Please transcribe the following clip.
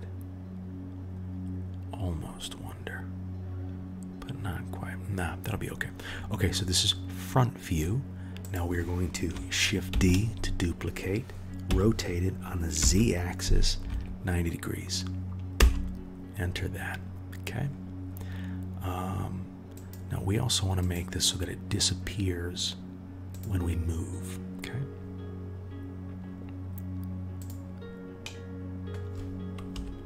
almost wonder, but not quite. Nah, that'll be okay. Okay, so this is front view. Now we're going to Shift D to duplicate, rotate it on the Z axis 90 degrees. Enter that. Okay. Now we also want to make this so that it disappears when we move. Okay.